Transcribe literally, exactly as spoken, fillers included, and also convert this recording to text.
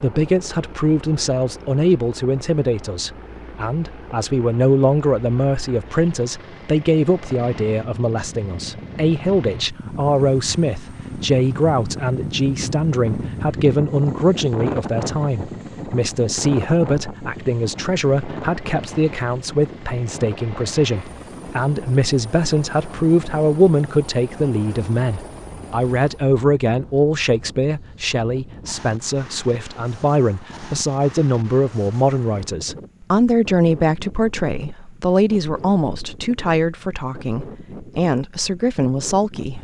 The bigots had proved themselves unable to intimidate us, and, as we were no longer at the mercy of printers, they gave up the idea of molesting us. A. Hilditch, R. O. Smith, J. Grout and G. Standring had given ungrudgingly of their time. Mister C. Herbert, acting as treasurer, had kept the accounts with painstaking precision, and Missus Besant had proved how a woman could take the lead of men. I read over again all Shakespeare, Shelley, Spenser, Swift and Byron, besides a number of more modern writers. On their journey back to Portray, the ladies were almost too tired for talking, and Sir Griffin was sulky.